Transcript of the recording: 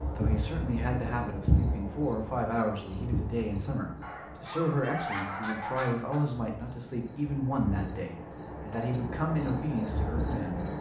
though he certainly had the habit of sleeping 4 or 5 hours in the heat of the day in summer. To serve her excellence, he would try with all his might not to sleep even one that day, and that he would come in obedience to her command.